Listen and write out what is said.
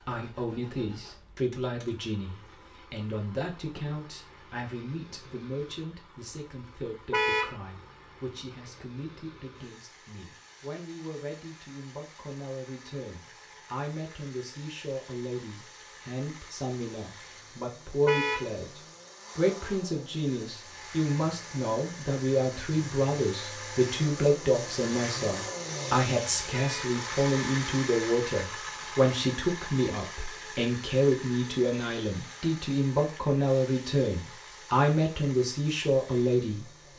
I only this, replied the genie, and on that account I remit the merchant the second third of the crime which he has committed against me. When we were ready to embark on our return, I met on the seashore a lady, handsome enough, but poorly clad. Great prince of genies, you must know that we are three brothers, the two black dogs and myself. I had scarcely fallen into the water when she took me up and carried me to an island. To embark on our return, I met on the seashore a lady,